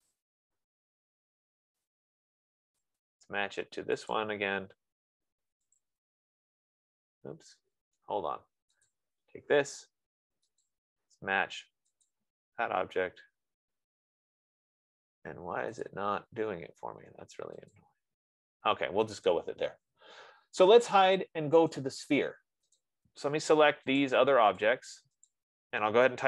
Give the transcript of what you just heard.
Let's match it to this one again. Oops, hold on. Take this, let's match that object. And why is it not doing it for me? That's really annoying. Okay, we'll just go with it there. So let's hide and go to the sphere. So let me select these other objects, and I'll go ahead and type